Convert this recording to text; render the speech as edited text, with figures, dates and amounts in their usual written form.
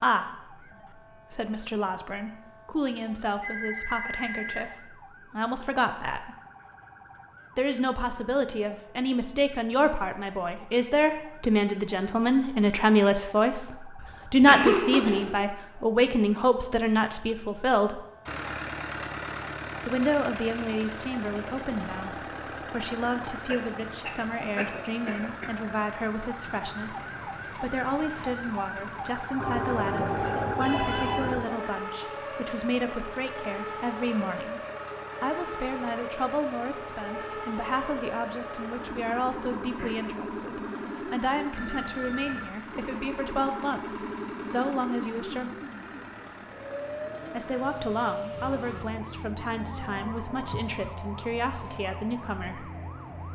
"Ah!" said Mr. Losberne, cooling himself with his pocket-handkerchief, "I almost forgot that. There is no possibility of any mistake on your part, my boy, is there?" demanded the gentleman, in a tremulous voice. "Do not deceive me by awakening hopes that are not to be fulfilled." The window of the young lady's chamber was open now, for she loved to feel the rich summer air stream in and revive her with its freshness, but there always stood in water, just inside the lattice, one particular little bunch, which was made up with great care every morning. "I will spare neither trouble nor expense in behalf of the object in which we are all so deeply interested, and I am content to remain here, if it be for 12 months, so long as you assure me." As they walked along, Oliver glanced from time to time with much interest and curiosity at the newcomer.